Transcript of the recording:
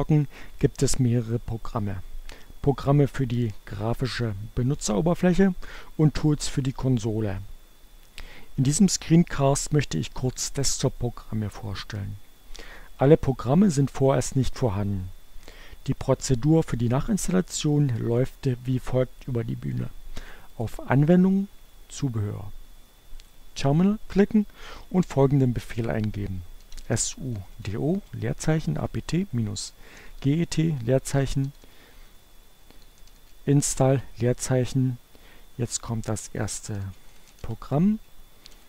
gibt es mehrere Programme. Programme für die grafische Benutzeroberfläche und Tools für die Konsole. In diesem Screencast möchte ich kurz Desktop-Programme vorstellen. Alle Programme sind vorerst nicht vorhanden. Die Prozedur für die Nachinstallation läuft wie folgt über die Bühne. Auf Anwendung, Zubehör, Terminal klicken und folgenden Befehl eingeben. sudo Leerzeichen apt-get Leerzeichen install Leerzeichen. Jetzt kommt das erste Programm.